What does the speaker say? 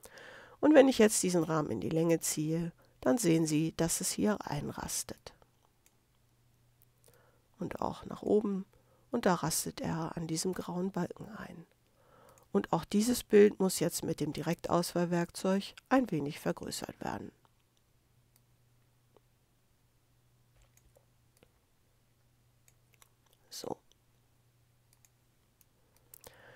Und wenn ich jetzt diesen Rahmen in die Länge ziehe, dann sehen Sie, dass es hier einrastet. Und auch nach oben, und da rastet er an diesem grauen Balken ein. Und auch dieses Bild muss jetzt mit dem Direktauswahlwerkzeug ein wenig vergrößert werden. So.